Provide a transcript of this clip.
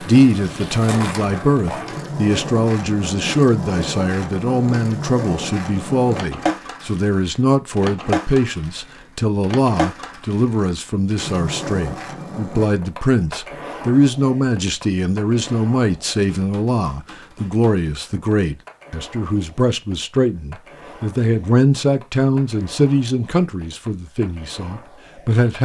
Indeed, at the time of thy birth, the astrologers assured thy sire that all manner troubles should befall thee. So there is naught for it but patience, till Allah deliver us from this our strait. Replied the prince, There is no majesty and there is no might save in Allah, the glorious, the great. Esther, whose breast was straitened, that they had ransacked towns and cities and countries for the thing he sought, but had